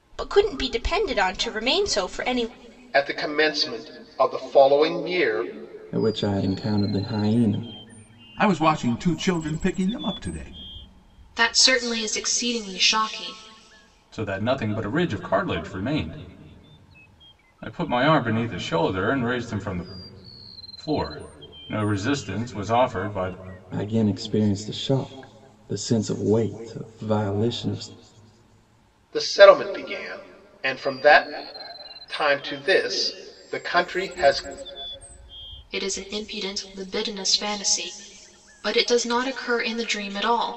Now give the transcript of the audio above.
but couldn't be depended on to remain so for any. At the commencement of the following year, at which I had encountered the hyena, I was watching 2 children picking them up today. That certainly is exceedingly shocking. So that nothing but a ridge of cartilage remained. I put my arm beneath his shoulder and raised him from the floor. No resistance was offered by I again experienced the shock, the sense of weight, of violation of. The settlement began, and from that time to this, the country has. It is an impudent, libidinous fantasy, but it does not occur in the dream at all.